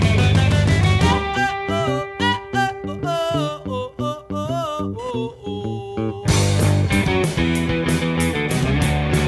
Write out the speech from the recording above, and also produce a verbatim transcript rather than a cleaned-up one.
(no speech)